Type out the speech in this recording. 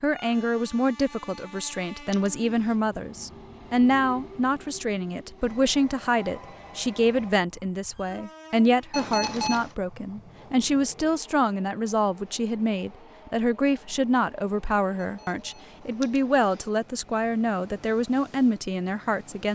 Her anger was more difficult of restraint than was even her mother's, and now, not restraining it, but wishing to hide it, she gave it vent in this way. And yet her heart was not broken, and she was still strong in that resolve which she had made, that her grief should not overpower her. It would be well to let the Squire know that there was no enmity in their hearts against her.